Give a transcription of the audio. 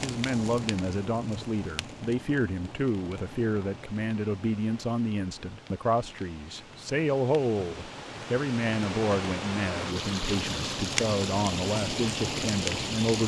His men loved him as a dauntless leader. They feared him, too, with a fear that commanded obedience on the instant. The cross trees. Sail ho! Every man aboard went mad with impatience to crowd on the last inch of canvas and over